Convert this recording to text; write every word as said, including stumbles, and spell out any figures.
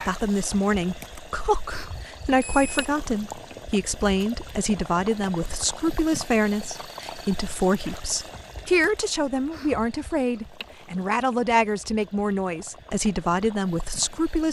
Got them this morning. Cook! And I'd quite forgotten, he explained as he divided them with scrupulous fairness into four heaps. Here to show them we aren't afraid, and rattle the daggers to make more noise, as he divided them with scrupulous